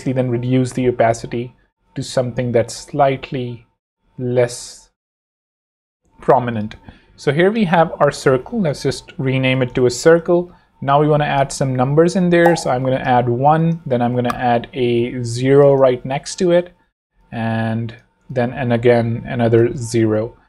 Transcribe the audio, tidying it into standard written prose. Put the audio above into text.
then reduce the opacity to something that's slightly less prominent. So here we have our circle. Let's just rename it to a circle. Now we want to add some numbers in there. So I'm going to add 1, then I'm going to add a 0 right next to it, and then again another 0.